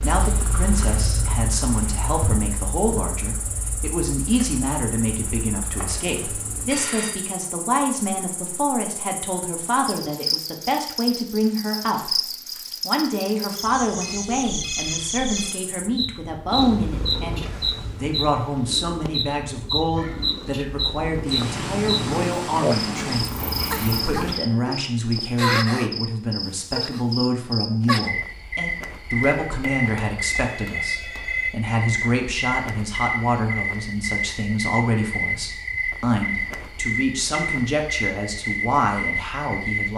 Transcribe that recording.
Now that the princess had someone to help her make the hole larger, it was an easy matter to make it big enough to escape. This was because the wise man of the forest had told her father that it was the best way to bring her up. One day her father went away, and the servants gave her meat with a bone in it, and they brought home so many bags of gold that it required the entire royal army to train. The equipment and rations we carried in weight would have been a respectable load for a mule. The rebel commander had expected us, and had his grape shot and his hot water hose and such things all ready for us. To reach some conjecture as to why and how he had